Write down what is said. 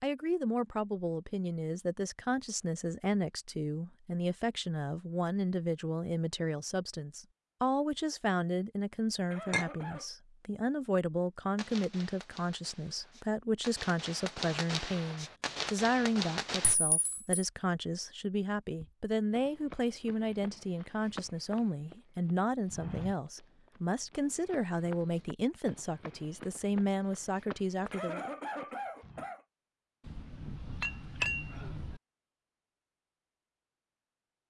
I agree the more probable opinion is that this consciousness is annexed to, and the affection of, one individual immaterial substance, all which is founded in a concern for happiness, the unavoidable concomitant of consciousness, that which is conscious of pleasure and pain, desiring that self that is conscious should be happy. But then they who place human identity in consciousness only, and not in something else, must consider how they will make the infant Socrates the same man with Socrates after the...